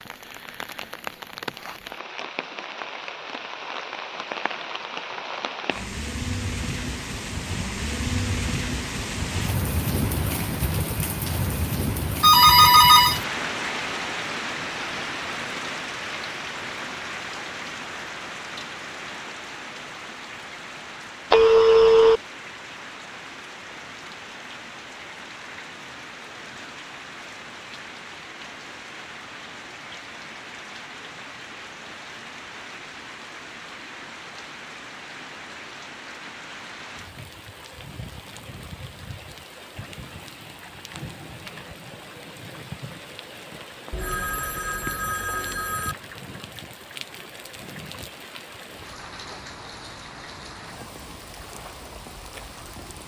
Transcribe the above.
(no speech)